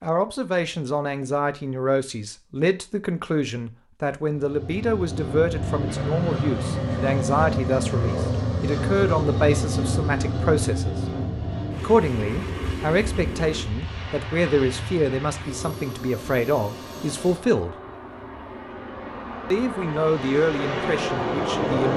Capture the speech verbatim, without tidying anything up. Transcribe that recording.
Our observations on anxiety neuroses led to the conclusion that when the libido was diverted from its normal use and anxiety thus released, it occurred on the basis of somatic processes. Accordingly, our expectation that where there is fear there must be something to be afraid of is fulfilled. I believe we know the early impression which the